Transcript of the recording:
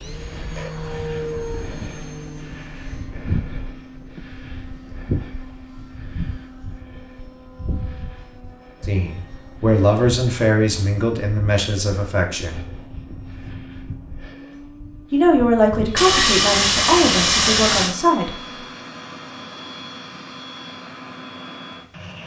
Scene, where lovers and fairies mingled in the meshes of affection. You know you are likely to complicate matters for all of us if we work on the side.